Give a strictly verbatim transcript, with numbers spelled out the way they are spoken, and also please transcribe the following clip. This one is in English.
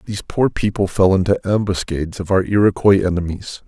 These poor people fell into ambuscades of our Iroquois enemies.